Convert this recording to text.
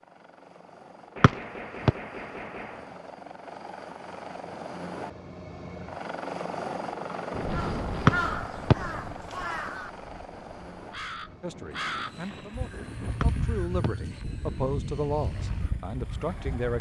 History and the motive of true liberty, opposed to the laws and obstructing their